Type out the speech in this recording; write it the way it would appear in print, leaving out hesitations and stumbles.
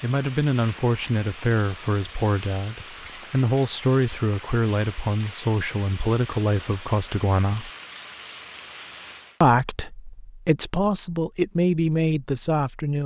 It might have been an unfortunate affair for his poor dad, and the whole story threw a queer light upon the social and political life of Costaguana. In fact, it's possible it may be made this afternoon.